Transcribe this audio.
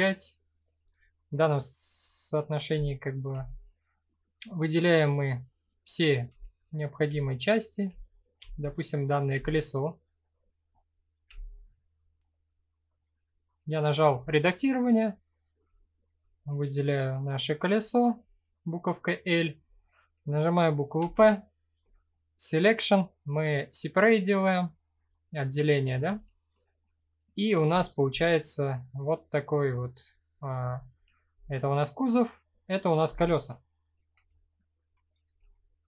5. В данном соотношении как бы выделяем мы все необходимые части. Допустим, данное колесо. Я нажал редактирование. Выделяю наше колесо буковкой L. Нажимаю букву P. Selection. Мы separate делаем. Отделение, да? И у нас получается вот такой вот. Это у нас кузов. Это у нас колеса.